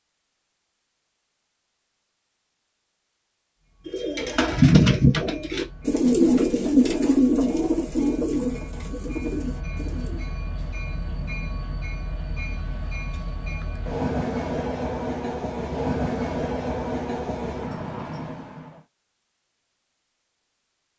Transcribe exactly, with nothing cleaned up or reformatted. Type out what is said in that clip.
(no speech)